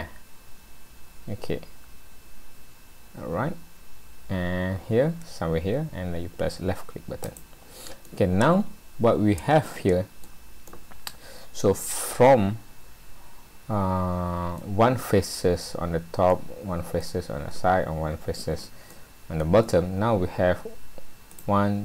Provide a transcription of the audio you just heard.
Okay, alright, and here, somewhere here, and then you press left click button. Okay, now what we have here, so from one faces on the top, one faces on the side, and one faces on the bottom. Now we have 1,